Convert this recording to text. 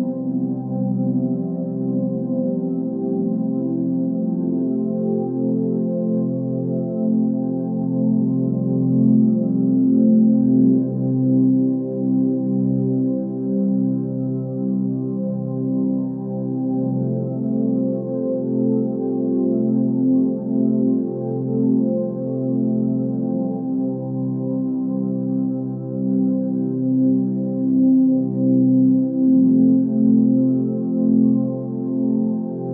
(no speech)